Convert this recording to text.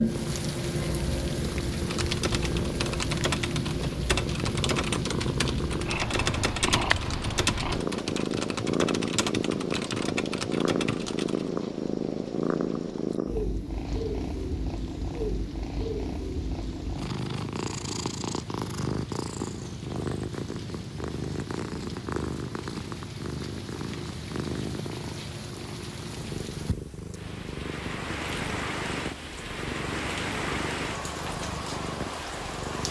(no speech)